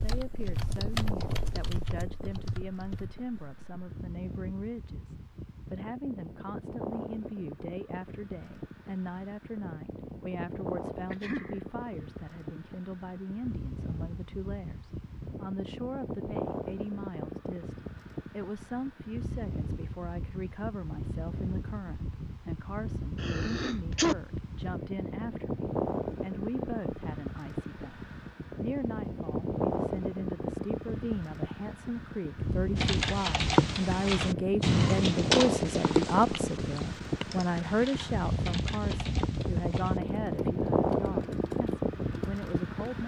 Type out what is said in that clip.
They appeared so near that we judged them to be among the timber of some of the neighboring ridges, but having them constantly in view day after day and night after night, we afterwards found them to be fires that had been kindled by the Indians among the Tulare, on the shore of the bay 80 miles distant. It was some few seconds before I could recover myself in the current, and Carson, thinking me hurt, jumped in after me, and we both had an icy bath. Near nightfall, we descended into the steep ravine of a handsome creek 30 feet wide, and I was engaged in getting the horses up the opposite hill, when I heard a shout from Carson, who had gone ahead a few hundred yards. When it was a cold